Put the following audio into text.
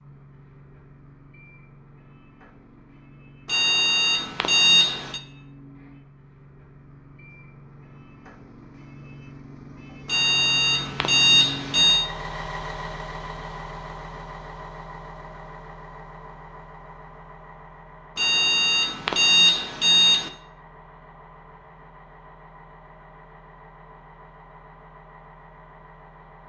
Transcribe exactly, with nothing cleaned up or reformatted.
(no speech)